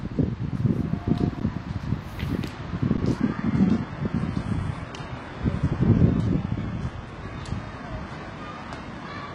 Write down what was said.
(no speech)